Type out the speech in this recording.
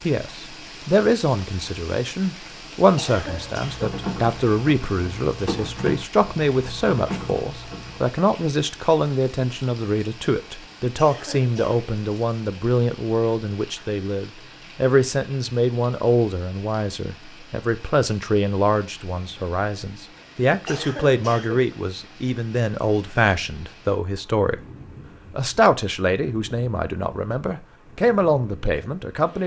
Yes, there is on consideration one circumstance that, after a reperusal of this history, struck me with so much force that I cannot resist calling the attention of the reader to it. Their talk seemed to open to one the brilliant world in which they lived. Every sentence made one older and wiser. Every pleasantry enlarged one's horizons. The actress who played Marguerite was even then old-fashioned, though historic. A stoutish lady, whose name I do not remember, came along the pavement, accompanied